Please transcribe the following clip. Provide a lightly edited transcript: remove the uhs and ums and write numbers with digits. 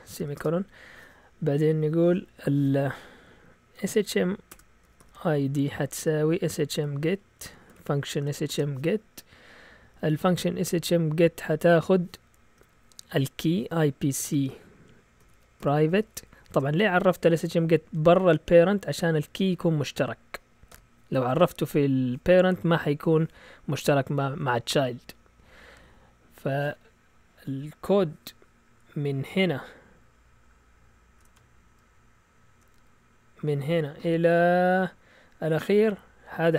سيميكولون. بعدين نقول ال SHM ID حتساوي SHM get function SHM get. الفانكشن SHM get حتاخد الكي IPC private. طبعا ليه عرفت ال SHM get برا البيرنت؟ عشان الكي يكون مشترك. لو عرفته في البيرنت ما حيكون مشترك مع التشايلد. فالكود من هنا إلى الأخير هذا